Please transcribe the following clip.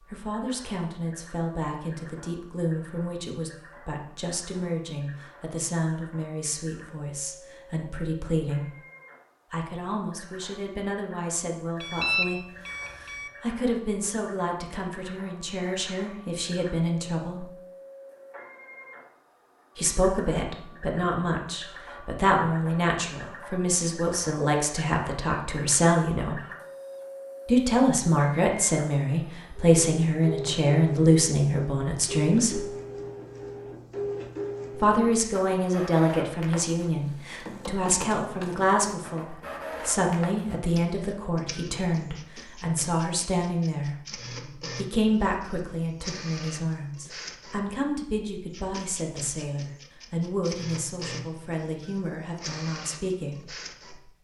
Her father's countenance fell back into the deep gloom from which it was but just emerging at the sound of Mary's sweet voice and pretty pleading. "I could almost wish it had been otherwise," said Will thoughtfully. "I could have been so glad to comfort her and cherish her if she had been in trouble." He spoke a bit, but not much, but that were only natural, for Mrs. Wilson likes to have the talk to herself, you know. "Do tell us, Margaret," said Mary, placing her in a chair and loosening her bonnet strings. "Father is going as a delegate from his union to ask help from the Glasgow folk." Suddenly, at the end of the court, he turned and saw her standing there. He came back quickly and took her in his arms. "I'm come to bid you goodbye," said the sailor, and would, in his sociable, friendly humor, have gone on speaking.